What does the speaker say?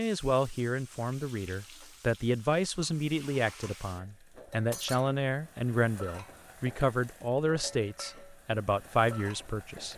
may as well here inform the reader that the advice was immediately acted upon, and that Challoner and Grenville recovered all their estates at about 5 years' purchase.